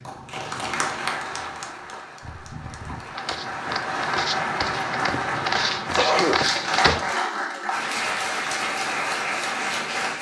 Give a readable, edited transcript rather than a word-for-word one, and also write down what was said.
(no speech)